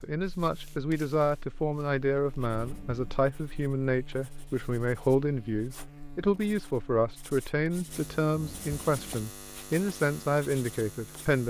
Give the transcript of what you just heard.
Inasmuch as we desire to form an idea of man as a type of human nature which we may hold in view, it will be useful for us to retain the terms in question in the sense I have indicated. Appendix.